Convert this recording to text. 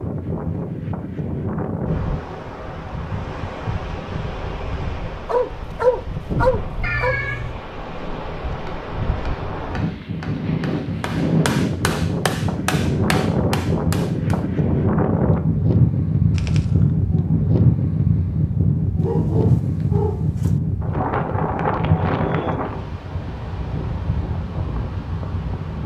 (no speech)